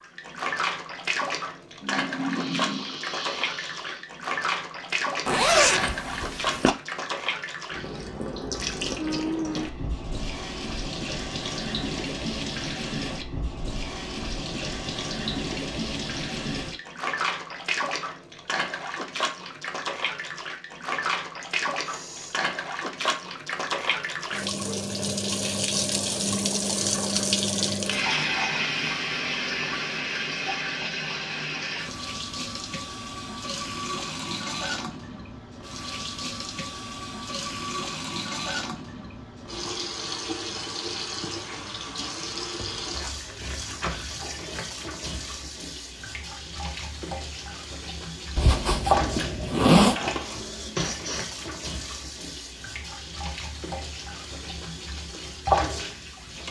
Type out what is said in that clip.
(no speech)